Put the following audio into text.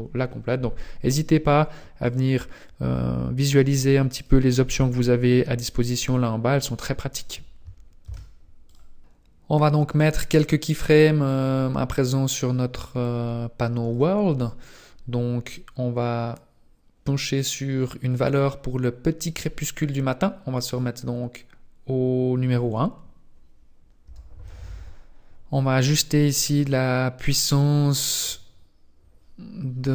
la complète. Donc n'hésitez pas à venir visualiser un petit peu les options que vous avez à disposition là en bas, elles sont très pratiques. On va donc mettre quelques keyframes à présent sur notre panneau World. Donc on va pencher sur une valeur pour le petit crépuscule du matin. On va se remettre donc au numéro 1. On va ajuster ici la puissance de